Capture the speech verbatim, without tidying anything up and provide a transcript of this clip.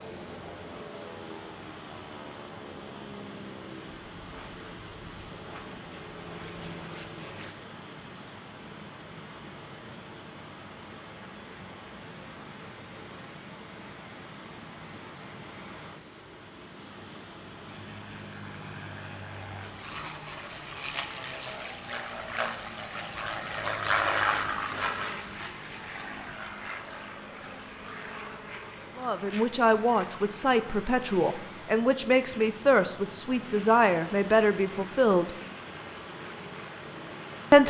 Love in which I watch with sight perpetual, and which makes me thirst with sweet desire, may better be fulfilled.